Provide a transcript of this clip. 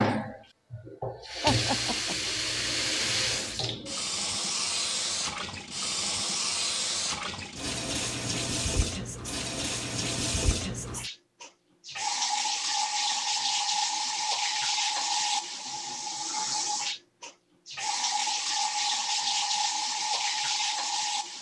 (no speech)